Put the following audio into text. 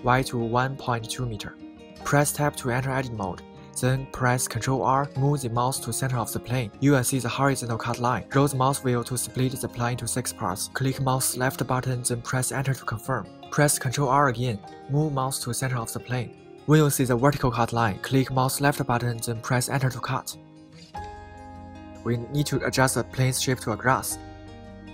Y to 1.2 meter. Press Tab to enter edit mode. Then press Ctrl R, move the mouse to center of the plane. You will see the horizontal cut line. Roll the mouse wheel to split the plane into 6 parts. Click mouse left button, then press Enter to confirm. Press Ctrl R again. Move mouse to center of the plane. When you see the vertical cut line, click mouse left button, then press Enter to cut. We need to adjust the plane's shape to a grass.